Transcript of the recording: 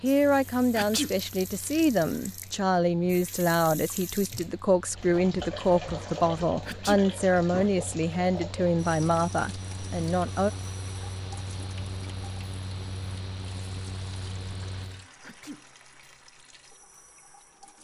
Here I come down specially to see them, Charlie mused aloud as he twisted the corkscrew into the cork of the bottle, unceremoniously handed to him by Martha, and not